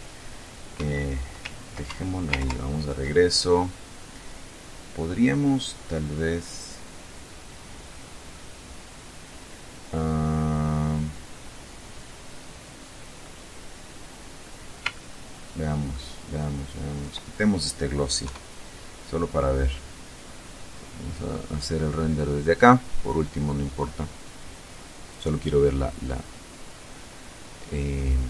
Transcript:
Dejémoslo ahí, vamos de regreso. Podríamos tal vez veamos, quitemos este glossy solo para ver. Vamos a hacer el render desde acá, por último, no importa, solo quiero ver